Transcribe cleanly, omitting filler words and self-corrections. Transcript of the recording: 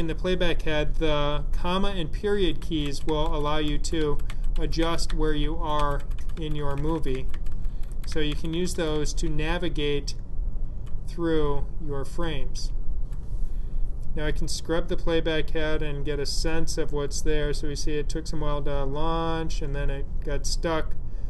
In the playback head, the comma and period keys will allow you to adjust where you are in your movie. So you can use those to navigate through your frames. Now I can scrub the playback head and get a sense of what's there. So we see it took some while to launch and then it got stuck